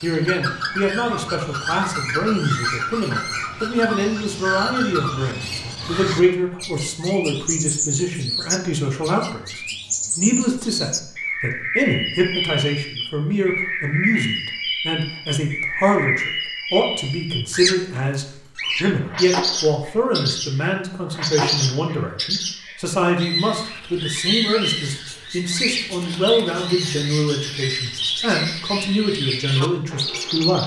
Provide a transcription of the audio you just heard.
Here again, we have not a special class of brains which are criminal, but we have an endless variety of brains, with a greater or smaller predisposition for antisocial outbreaks. Needless to say that any hypnotization for mere amusement and as a parlor trick ought to be considered as criminal. Yet, while thoroughness demands concentration in one direction, society must, with the same earnestness, insist on well-rounded general education and continuity of general interest through life.